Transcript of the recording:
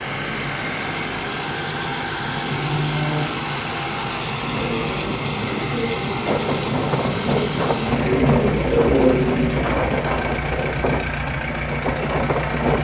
(no speech)